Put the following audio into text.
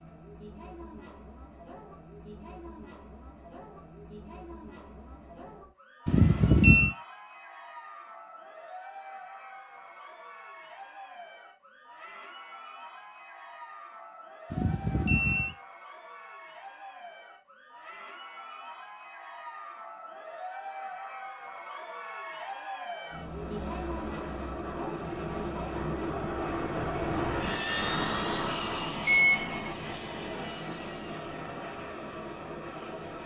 (no speech)